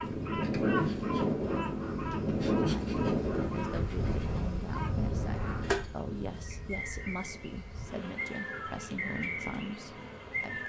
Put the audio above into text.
Bueno, what is the feeling in that? He said. Oh, yes, yes, it must be, said Mitchell, pressing her in his arms.